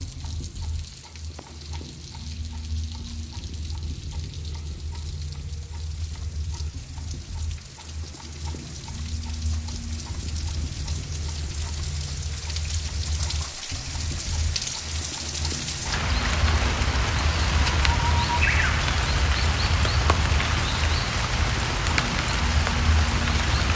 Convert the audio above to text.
(no speech)